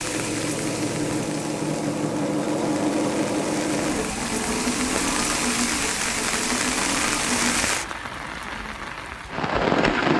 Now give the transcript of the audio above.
(no speech)